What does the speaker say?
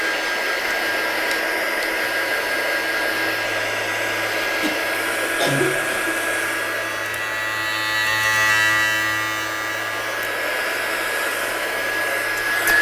(no speech)